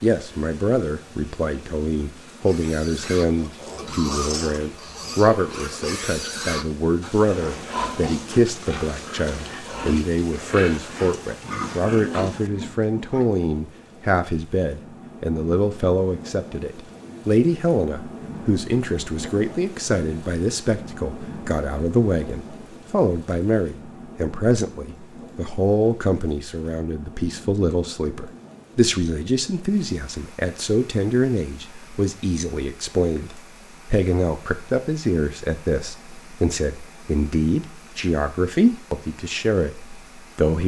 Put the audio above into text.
"Yes, my brother," replied Colleen, holding out his hand to little Grant. Robert was so touched by the word brother that he kissed the black child, and they were friends forever. Robert offered his friend Toline half his bed, and the little fellow accepted it. Lady Helena, whose interest was greatly excited by this spectacle, got out of the wagon, followed by Mary, and presently the whole company surrounded the peaceful little sleeper. This religious enthusiasm at so tender an age was easily explained. Paganel pricked up his ears at this, and said, "Indeed, geography?" He to share it, though he